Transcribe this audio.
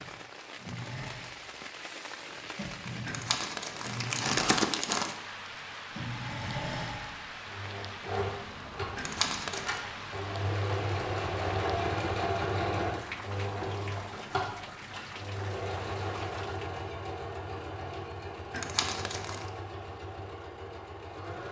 (no speech)